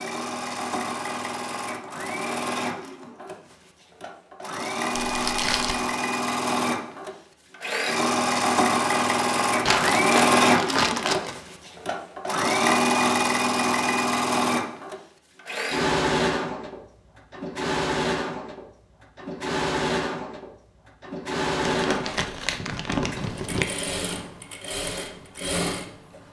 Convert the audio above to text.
(no speech)